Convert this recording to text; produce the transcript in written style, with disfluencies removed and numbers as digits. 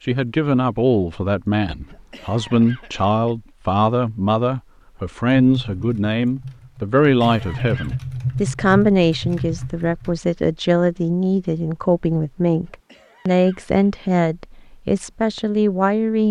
She had given up all for that man. Husband, child, father, mother, her friends, her good name, the very light of heaven. This combination gives the requisite agility needed in coping with mink. Legs and head, especially wiry